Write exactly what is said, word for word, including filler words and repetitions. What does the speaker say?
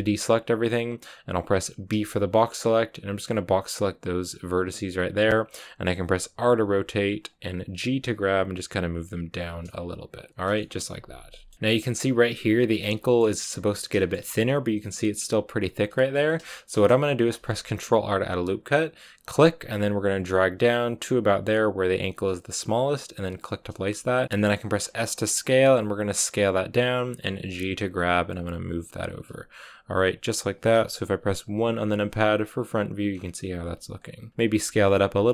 deselect everything, and I'll press B for the box select, and I'm just going to box select those vertices right there, and I can press R to rotate and G to grab and just kind of move them down a little bit. All right, just like that. Now you can see right here, the ankle is supposed to get a bit thinner, but you can see it's still pretty thick right there. So what I'm going to do is press Control R to add a loop cut, click, and then we're going to drag down to about there where the ankle is the smallest, and then click to place that. And then I can press S to scale, and we're going to scale that down, and G to grab, and I'm going to move that over. All right, just like that. So if I press one on the numpad for front view, you can see how that's looking. Maybe scale that up a little